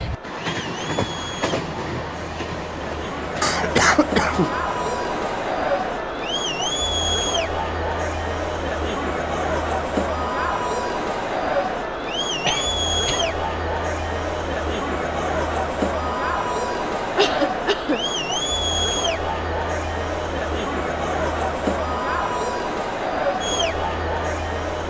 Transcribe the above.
(no speech)